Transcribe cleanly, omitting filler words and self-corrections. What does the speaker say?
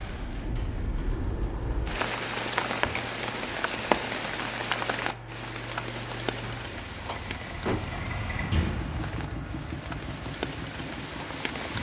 (no speech)